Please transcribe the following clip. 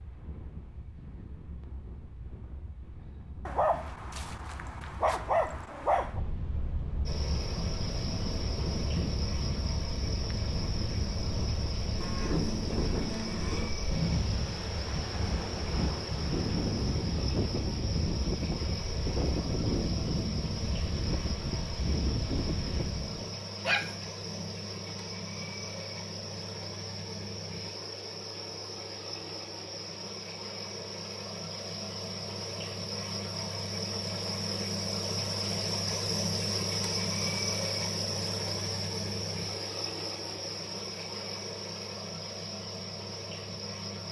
(no speech)